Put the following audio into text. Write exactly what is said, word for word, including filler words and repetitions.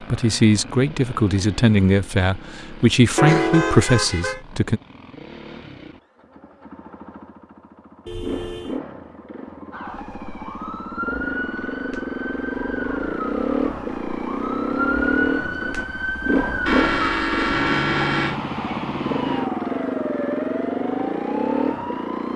but he sees great difficulties attending the affair, which he frankly professes to con-